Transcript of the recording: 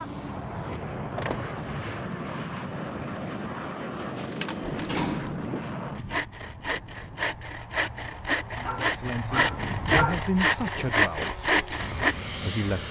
Excellency, there has been such a drought. He left